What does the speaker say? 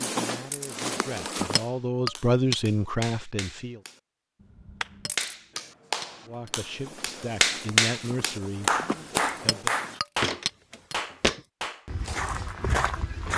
matter of regret with all those brothers in craft and field. Walk a ship's deck in that nursery.